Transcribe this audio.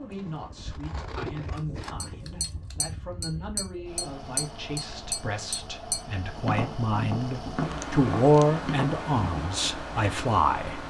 Be not, sweet, I am unkind, that from the nunnery of thy chaste breast and quiet mind to war and arms I fly.